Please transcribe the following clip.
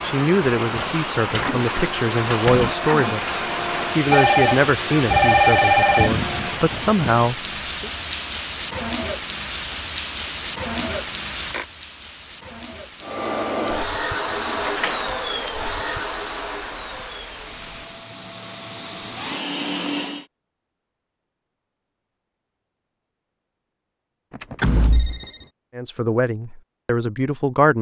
She knew that it was a sea serpent from the pictures in her royal storybooks, even though she had never seen a sea serpent before. But somehow... plans for the wedding. There was a beautiful garden